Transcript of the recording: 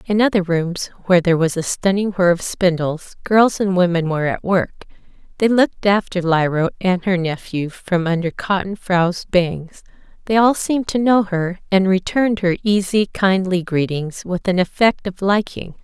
In other rooms, where there was a stunning whir of spindles, girls and women were at work. They looked after Lyra and her nephew from under cotton-frowsed bangs. They all seemed to know her, and returned her easy, kindly greetings with an effect of liking.